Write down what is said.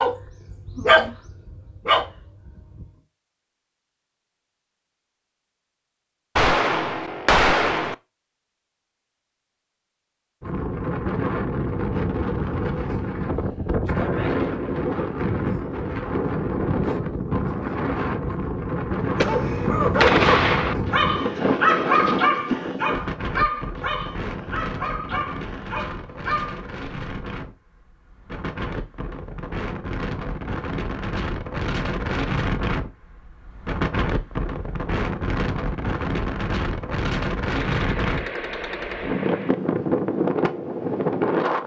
Okay.